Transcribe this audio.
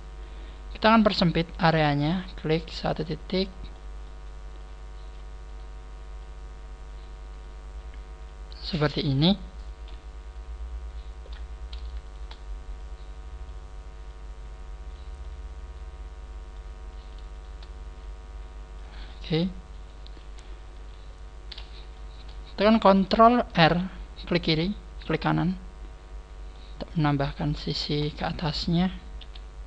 Kita akan persempit areanya, klik satu titik. Seperti ini. Oke. Tekan Ctrl R, klik kiri, klik kanan, menambahkan sisi ke atasnya.